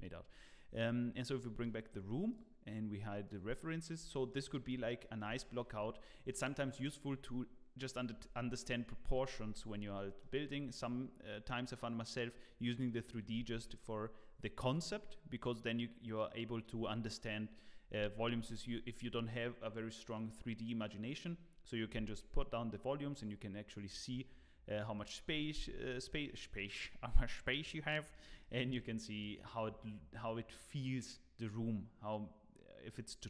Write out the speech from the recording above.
made out. And so if we bring back the room and we hide the references, so this could be like a nice block out. It's sometimes useful to just understand proportions when you are building. Sometimes I found myself using the 3D just for the concept, because then you are able to understand volumes if you don't have a very strong 3D imagination. So you can just put down the volumes and you can actually see how much space you have, and you can see how it feels, the room, if it's too